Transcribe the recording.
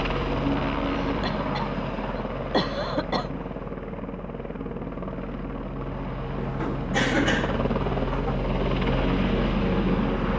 (no speech)